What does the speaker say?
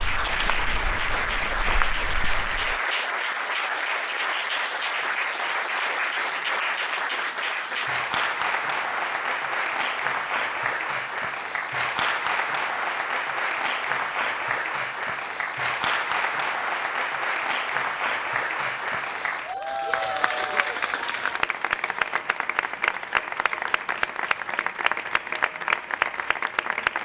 (no speech)